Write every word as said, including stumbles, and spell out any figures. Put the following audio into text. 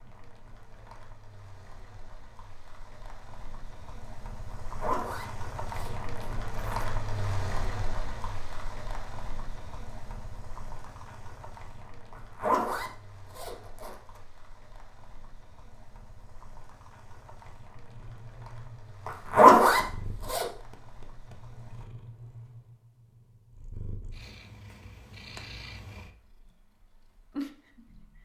(no speech)